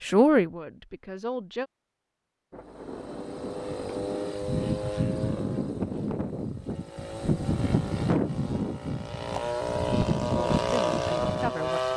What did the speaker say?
Sure he would, because old Joe...